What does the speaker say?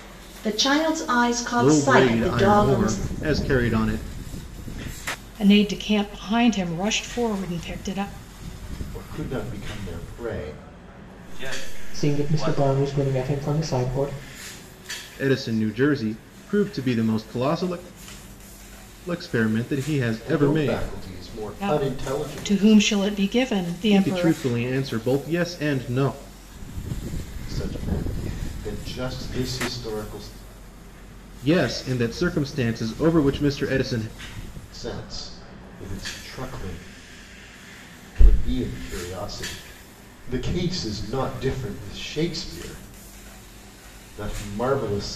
The child's eyes caught sight of the dog as carried on it. An aide-de-camp behind him rushed forward and picked it up. Or could not become their prey. Yeah. Seeing that Mr. Brown was grinning at him from the sideboard. Edison, New Jersey, proved to be the most colossal experiment that he has ever made. More unintelligent. To whom shall it be given? The Emperor. He could truthfully answer both yes and no. Such that just this historical. Yes, and that circumstances over which Mr. Edison sense with its truckling plebeian curiosity. The case is not different with Shakespeare. That marvelous